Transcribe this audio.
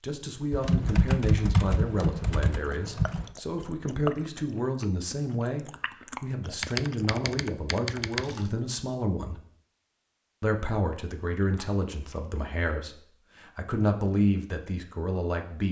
Just as we often compare nations by their relative land areas, so if we compare these two worlds in the same way, we have the strange anomaly of a larger world within a smaller one. Their power to the greater intelligence of the Mahars. I could not believe that these gorilla-like beasts